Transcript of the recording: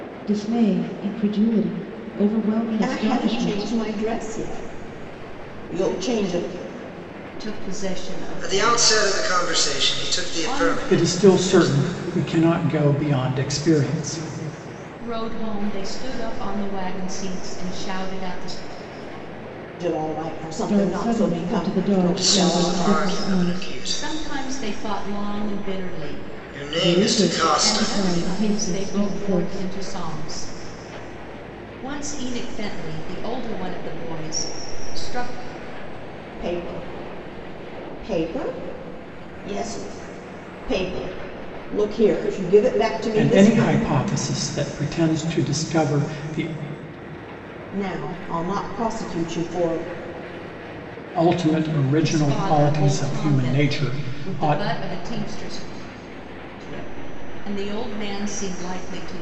Dismay, incredulity, overwhelming astonishment. I haven't changed my dress yet. You'll change it. Took possession of... At the outset of the conversation, he took the affirmative. It is still certain we cannot go beyond experience. Rode home, they stood up on the wagon seats and shouted at the... July light or something not so become to the door. Sometimes they fought long and bitterly. Your name is Costa. And sometimes they broke forth into songs. Once Enoch Bentley, the older one of the boys, struck paper. Paper? Yes, paper. Look here, if you give it back to me and any hypothesis that pretends to discover the... Now, I'll not prosecute you for... ultimate original qualities of human nature. With the butt of a teamster's whip. And the old man seemed likely to